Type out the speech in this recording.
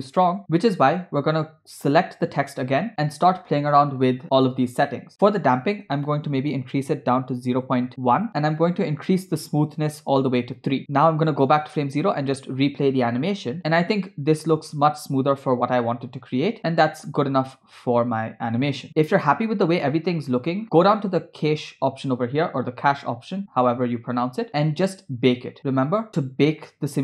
strong, which is why we're going to select the text again and start playing around with all of these settings. For the damping, I'm going to maybe increase it down to 0.1 and I'm going to increase the smoothness all the way to 3. Now I'm going to go back to frame 0 and just replay the animation, and I think this looks much smoother for what I wanted to create, and that's good enough for my animation. If you're happy with the way everything's looking, go down to the cache option over here, or the cache option, however you pronounce it, and just bake it. Remember to bake the simulation